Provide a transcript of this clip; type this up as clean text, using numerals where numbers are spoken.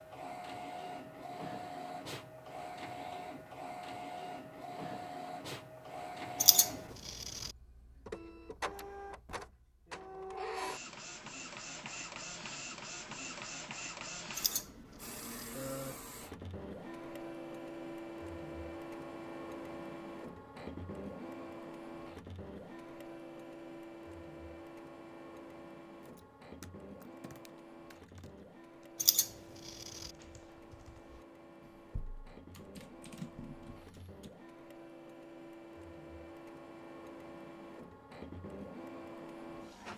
(no speech)